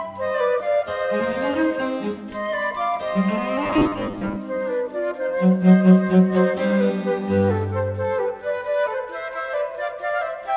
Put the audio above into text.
(no speech)